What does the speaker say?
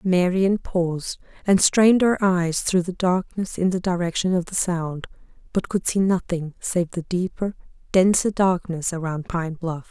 Marian paused and strained her eyes through the darkness in the direction of the sound, but could see nothing save the deeper, denser darkness around Pine Bluff.